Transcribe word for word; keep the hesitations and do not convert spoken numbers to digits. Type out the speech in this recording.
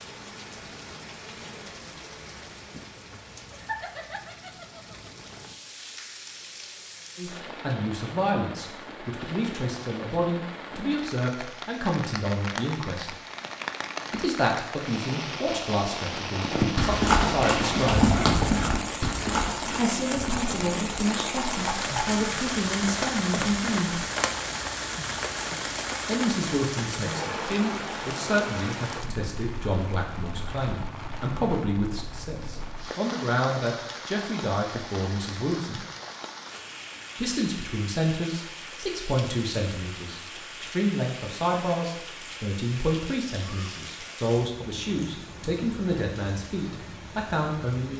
and use of violence, which would leave traces on the body to be observed and commented on at the inquest. It is that of using martial arts strategies, such as Sire described. As soon as possible he finished talking, while the creeping and stabbing continued. When Missus Wilkins had stepped in, would certainly have contested John Blackmore's claim, and probably with success, on the ground that Geoffrey died before Missus Wilson. Distance between centres, six point two centimetres. Extreme length of sidebars, thirteen point three centimetres. Soles of the shoes taken from the dead man's feet. I found only